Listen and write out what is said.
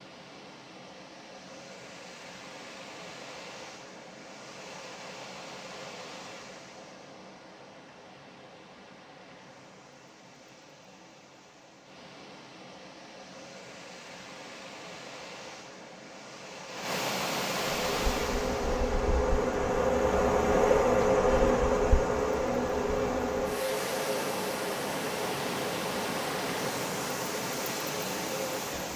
(no speech)